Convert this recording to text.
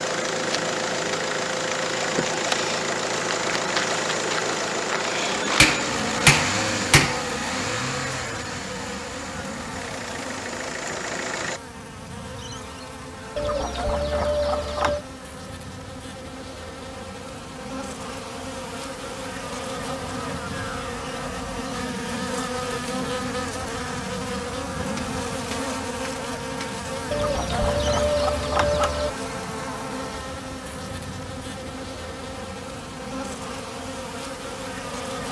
(no speech)